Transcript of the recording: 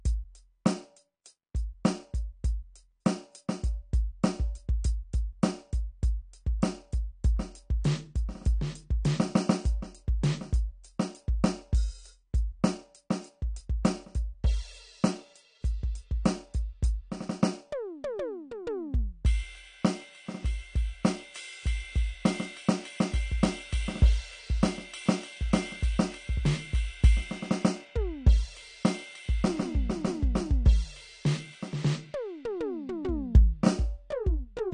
(no speech)